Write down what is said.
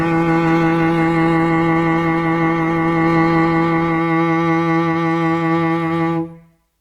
(no speech)